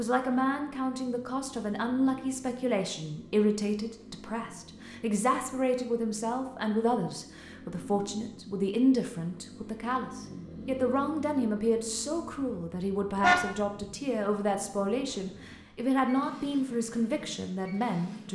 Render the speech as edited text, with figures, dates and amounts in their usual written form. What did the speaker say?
was like a man counting the cost of an unlucky speculation, irritated, depressed, exasperated with himself and with others, with the fortunate, with the indifferent, with the callous. Yet the wrong done him appeared so cruel that he would perhaps have dropped a tear over that spoliation if it had not been for his conviction that men,